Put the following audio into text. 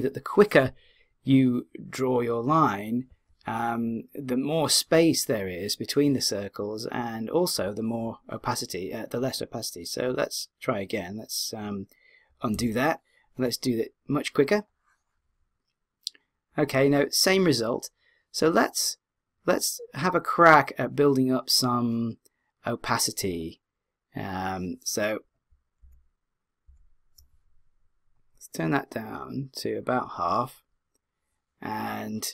that the quicker you draw your line, the more space there is between the circles, and also the more opacity, the less opacity. So let's try again. Let's undo that. Let's do it much quicker. Okay, now same result. So let's have a crack at building up some opacity. So let's turn that down to about half, and